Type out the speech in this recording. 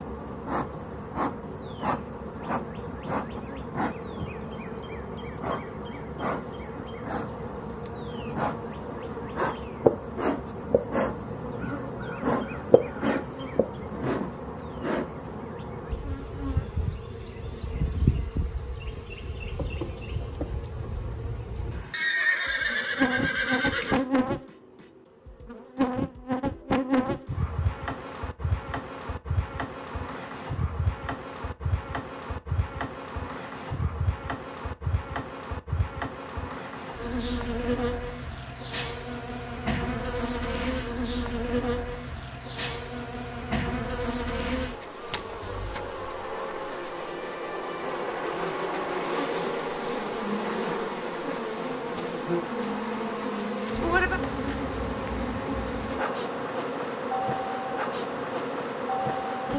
(no speech)